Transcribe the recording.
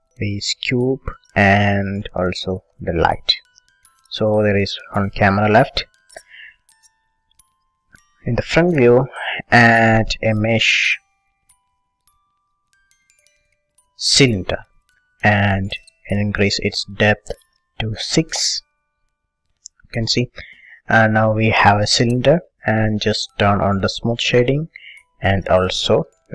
face cube and also the light. So there is one camera left. In the front view, add a mesh cylinder and increase its depth to 6. You can see, and now we have a cylinder, and just turn on the smooth shading and also